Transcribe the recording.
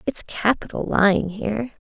It's capital lying here.